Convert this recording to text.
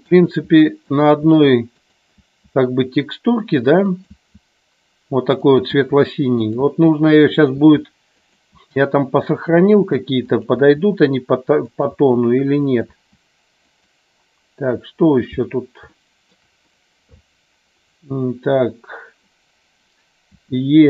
В принципе, на одной как бы текстурке, да, вот такой вот светло-синий. Вот нужно ее сейчас будет, я там посохранил какие-то, подойдут они по тону или нет. Так, что еще тут? Так,